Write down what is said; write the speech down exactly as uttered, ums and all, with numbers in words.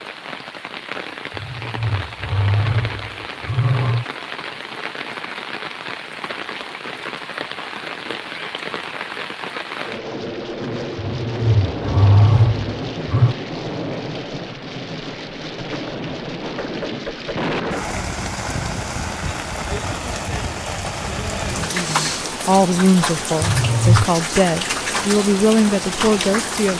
All the rooms are full. It's called dead. You will be willing that the poor ghosts you have